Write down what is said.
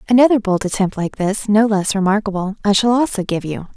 Another bold attempt like this, no less remarkable, I shall also give you.